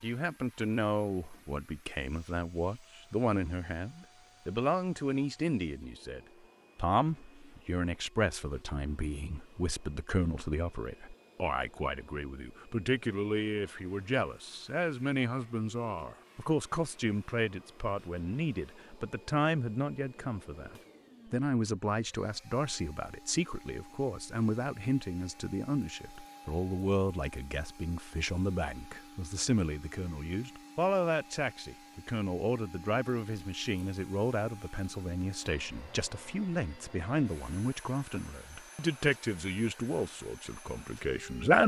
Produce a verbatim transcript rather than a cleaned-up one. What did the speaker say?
Do you happen to know what became of that watch, the one in her hand? It belonged to an East Indian, you said. Tom, you're an express for the time being, whispered the colonel to the operator. Oh, I quite agree with you, particularly if he were jealous, as many husbands are. Of course, costume played its part when needed, but the time had not yet come for that. Then I was obliged to ask Darcy about it, secretly, of course, and without hinting as to the ownership. For all the world like a gasping fish on the bank, was the simile the colonel used. Follow that taxi. The colonel ordered the driver of his machine as it rolled out of the Pennsylvania station, just a few lengths behind the one in which Grafton rode. Detectives are used to all sorts of complications, and